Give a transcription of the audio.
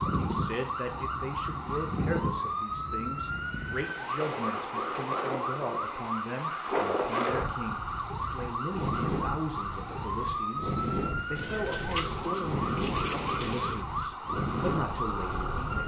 He said that if they should grow careless of these things, great judgments would come from God upon them and upon their king. They slay many thousands of the Philistines. They fell upon spoil and killed the Philistines, but not till late in the evening.